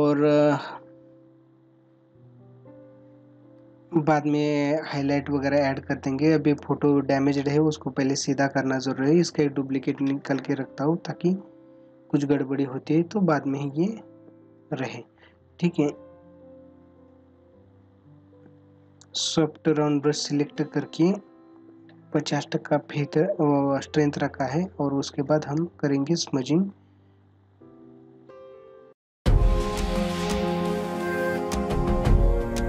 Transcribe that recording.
और बाद में हाईलाइट वगैरह ऐड कर देंगे। अभी फ़ोटो डैमेज्ड है, उसको पहले सीधा करना ज़रूरी है। इसका एक डुप्लीकेट निकाल के रखता हूँ ताकि कुछ गड़बड़ी होती है तो बाद में ही ये रहे, ठीक है। सॉफ्ट राउंड ब्रश सिलेक्ट करके 50% फिल्टर स्ट्रेंथ रखा है और उसके बाद हम करेंगे स्मजिंग।